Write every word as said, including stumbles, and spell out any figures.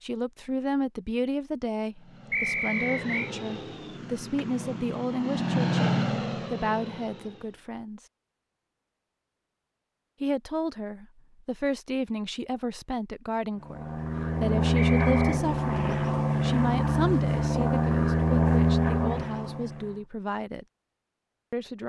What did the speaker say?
She looked through them at the beauty of the day, the splendor of nature, the sweetness of the old English churchyard, the bowed heads of good friends. He had told her, the first evening she ever spent at Gardencourt, that if she should live to suffer it, she might some day see the ghost with which the old house was duly provided. To